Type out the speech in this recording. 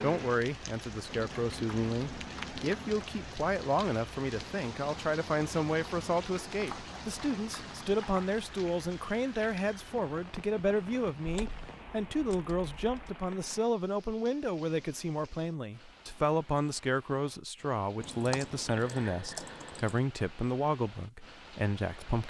Don't worry, answered the Scarecrow soothingly. If you'll keep quiet long enough for me to think, I'll try to find some way for us all to escape. The students stood upon their stools and craned their heads forward to get a better view of me, and 2 little girls jumped upon the sill of an open window where they could see more plainly. It fell upon the Scarecrow's straw, which lay at the center of the nest, covering Tip and the Wogglebug, and Jack's pumpkin.